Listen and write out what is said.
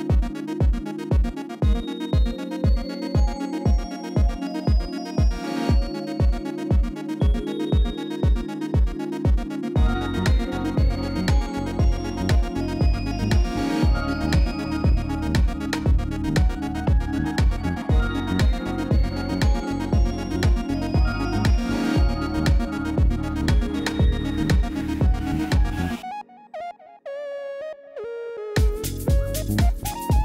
(no speech)